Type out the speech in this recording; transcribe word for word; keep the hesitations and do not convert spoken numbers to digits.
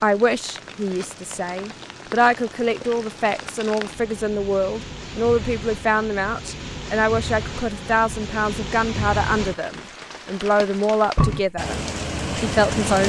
"I wish," he used to say, "that I could collect all the facts and all the figures in the world, and all the people who found them out, and I wish I could put a thousand pounds of gunpowder under them, and blow them all up together." He felt his own